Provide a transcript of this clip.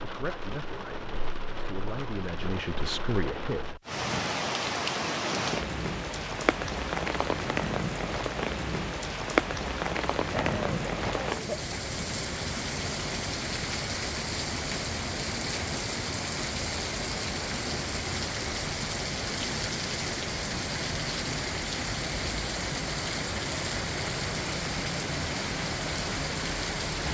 Correct left right to allow the imagination to scurry ahead.